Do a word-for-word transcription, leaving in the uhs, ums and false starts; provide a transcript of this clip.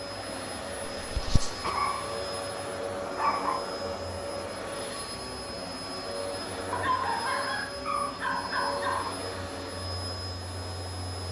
(no speech)